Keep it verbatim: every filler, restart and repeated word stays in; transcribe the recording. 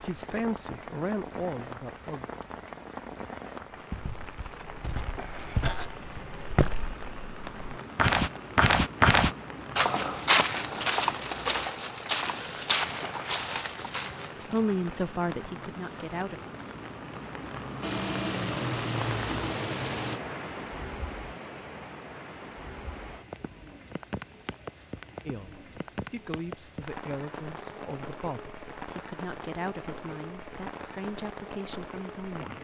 His fancy ran on the only in so far that he could not get out of it. Ill. He glimpsed the eloquence of the pulpit. He could not get out of his mind that strange application from his own life.